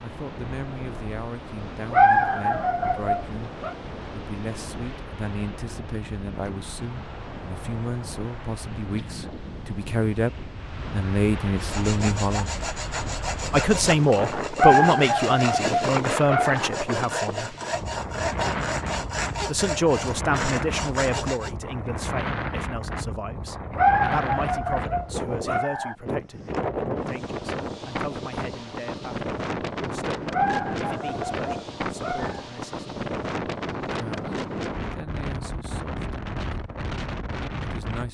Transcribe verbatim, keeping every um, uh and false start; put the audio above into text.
I thought the memory of the hour came down like lamp and bridegroom would be less sweet than the anticipation that I was soon, in a few months or possibly weeks, to be carried up and laid in its lonely hollow. I could say more, but will not make you uneasy, knowing the firm friendship you have for me. The Saint George will stamp an additional ray of glory to England's fame if Nelson survives, and that Almighty Providence, who has hitherto protected me in all dangers and held my head in the day of battle, will still, if it be his pleasure, support and assist me. Then they are so soft. It is nice